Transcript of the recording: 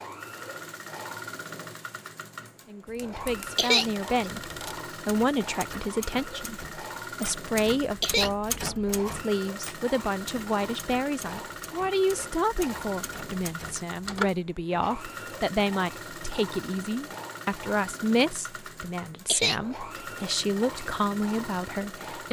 And green twigs fell near Ben, and one attracted his attention. A spray of broad, smooth leaves with a bunch of whitish berries on it. "What are you stopping for?" demanded Sam, ready to be off, that they might take it easy. "After us, miss," demanded Sam, as she looked calmly about her